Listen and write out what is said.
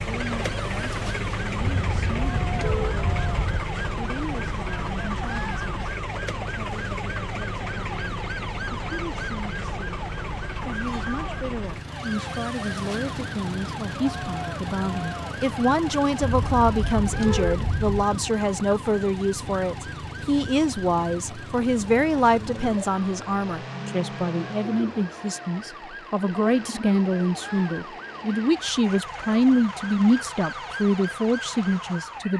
In spite of his loyal performance while he's part of the bargain. If one joint of a claw becomes injured, the lobster has no further use for it. He is wise, for his very life depends on his armor. Just by the evident existence of a great scandal and swindle, with which she was plainly to be mixed up through the forged signatures to the